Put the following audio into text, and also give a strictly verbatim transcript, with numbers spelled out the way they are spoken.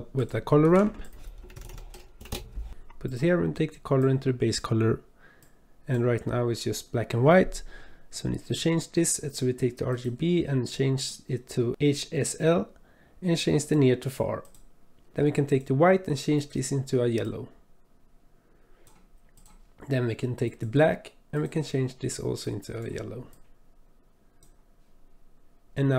with a color ramp. Put it here and take the color into the base color. And right now it's just black and white. So we need to change this. So we take the R G B and change it to H S L and change the near to far. Then we can take the white and change this into a yellow. Then we can take the black and we can change this also into a yellow. And now